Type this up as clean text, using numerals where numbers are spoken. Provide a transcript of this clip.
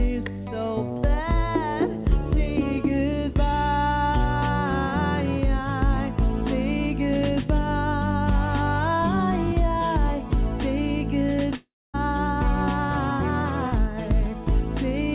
(no speech)